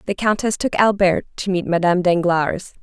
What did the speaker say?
the Countess took Albert to meet Madame Danglars.